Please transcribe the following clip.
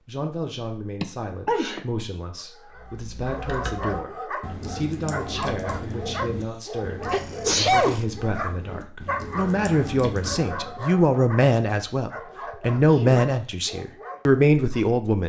Jean Valjean remained silent, motionless, with his back towards the door, seated on the chair from which he had not stirred, and holding his breath in the dark. "No matter if you are a saint, you are a man as well, and no man enters here." He remained with the old woman